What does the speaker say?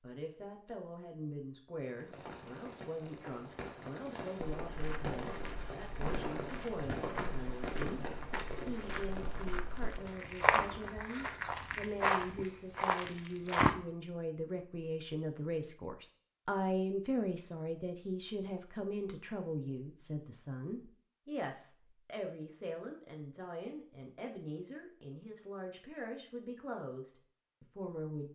But if that fellow hadn't been squared, or else wasn't drunk, or else wasn't off his head, that horse was spoiled, I reckon." "He is the partner of your pleasure, then? The man in whose society you love to enjoy the recreation of the race course?" "I am very sorry that he should have come in to trouble you," said the son. "Yes, every Salem and Zion and Ebenezer in his large parish would be closed." The former would